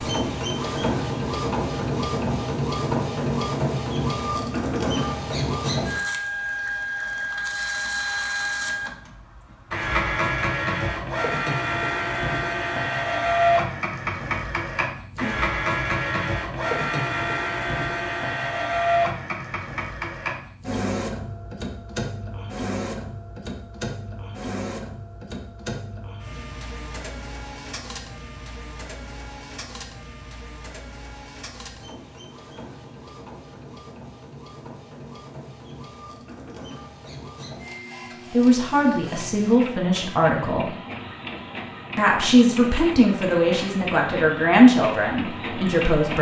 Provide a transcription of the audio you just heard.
There was hardly a single finished article. Perhaps she's repenting for the way she's neglected her grandchildren, interposed